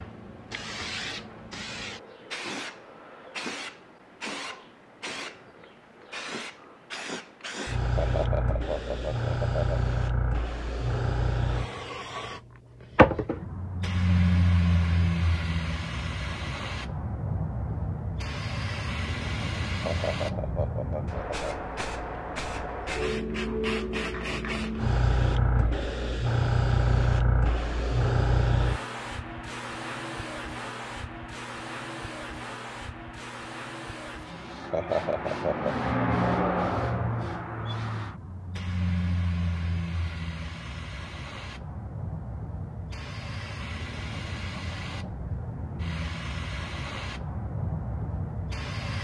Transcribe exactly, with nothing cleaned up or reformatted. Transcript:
(no speech)